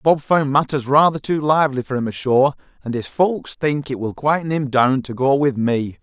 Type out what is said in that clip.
Bob found matters rather too lively for him ashore, and his folks think it will quieten him down to go with me.